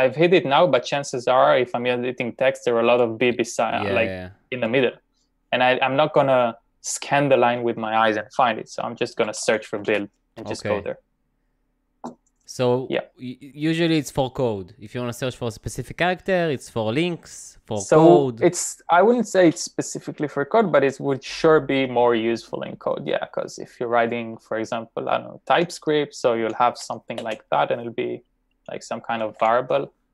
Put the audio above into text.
I've hit it now, but chances are if I'm editing text, there are a lot of B beside, in the middle. And I'm not going to scan the line with my eyes and find it. So I'm just going to search for build and just go there. So usually it's for code. If you want to search for a specific character, it's for links, for code. I wouldn't say it's specifically for code, but it would sure be more useful in code. Yeah, because if you're writing, for example, I don't know, TypeScript, so you'll have something like that, and it'll be like some kind of variable.